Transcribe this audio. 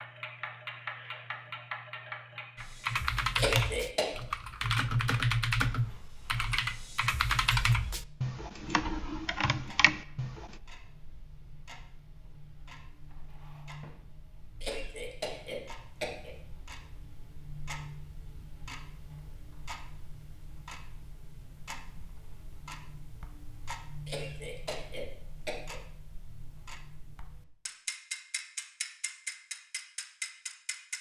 (no speech)